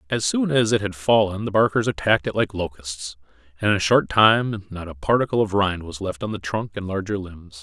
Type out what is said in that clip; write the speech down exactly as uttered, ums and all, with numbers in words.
As soon as it had fallen, the barkers attacked it like locusts, and in a short time not a particle of rind was left on the trunk and larger limbs.